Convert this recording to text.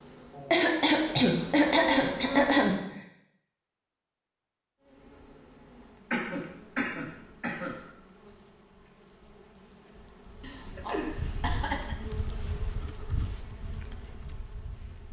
(no speech)